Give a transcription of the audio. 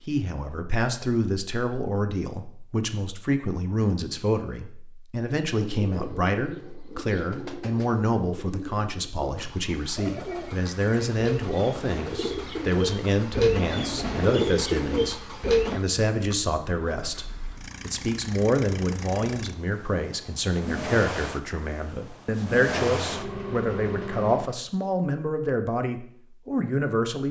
He, however, passed through this terrible ordeal, which most frequently ruins its votary, and eventually came out brighter, clearer, and more noble for the conscience polish which he received. But as there is an end to all things, there was an end to the dance and other festivities, and the savages sought their rest. It speaks more than would volumes of mere praise concerning their character for true manhood. In their choice, whether they would cut off a small member of their body or universally